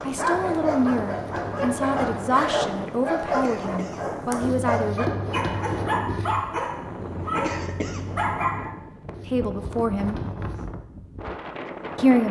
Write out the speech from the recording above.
I stole a little nearer and saw that exhaustion had overpowered him while he was either table before him. Hearing